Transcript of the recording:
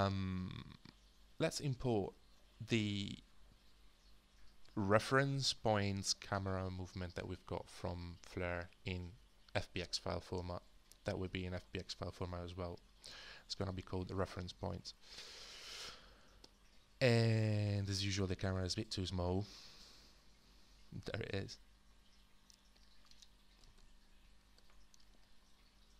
let's import the reference points camera movement that we've got from Flare in FBX file format. That would be in FBX file format as well. It's going to be called the reference points. And as usual, the camera is a bit too small. There it is.